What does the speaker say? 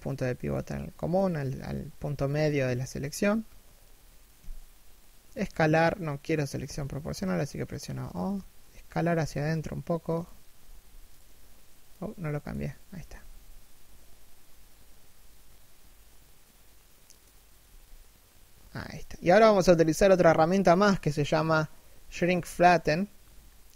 punto de pivote en común, al punto medio de la selección. Escalar, no quiero selección proporcional, así que presiono O. Escalar hacia adentro un poco. Oh, no lo cambié, ahí está. Ahí está. Y ahora vamos a utilizar otra herramienta más que se llama Shrink Flatten,